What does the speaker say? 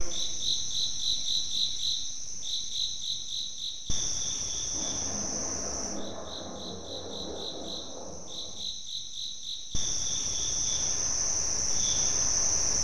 (no speech)